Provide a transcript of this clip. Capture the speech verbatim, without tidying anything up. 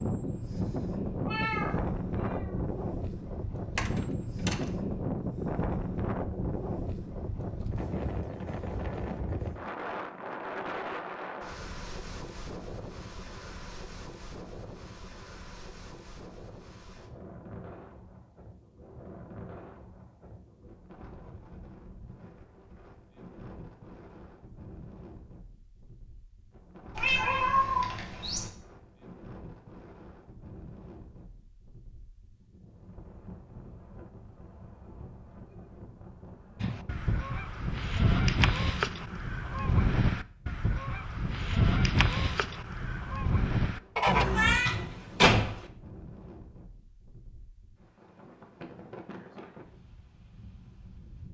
(no speech)